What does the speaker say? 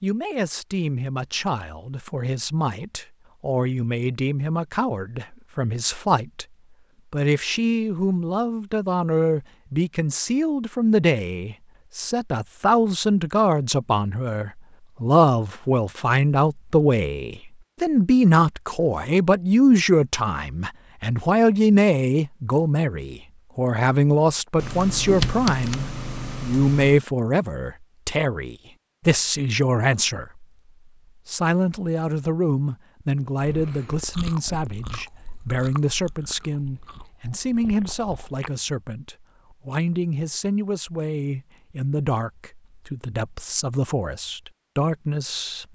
You may esteem him a child for his might, Or you may deem him a coward from his flight; But if she whom love doth honour be concealed from the day, Set 1,000 guards upon her, love will find out the way. Then be not coy, but use your time, and while ye may, go marry, Or having lost but once your prime, you may for ever tarry. This is your answer." Silently out of the room then glided the glistening savage, bearing the serpent skin, and seeming himself like a serpent, winding his sinuous way in the dark to the depths of the forest. Darkness